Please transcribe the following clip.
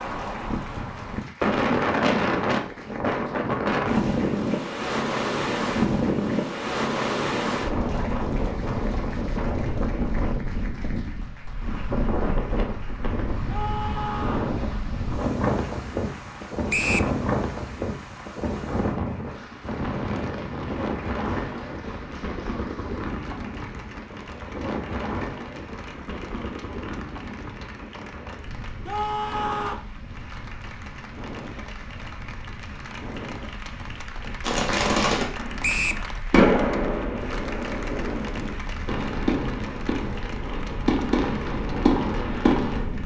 (no speech)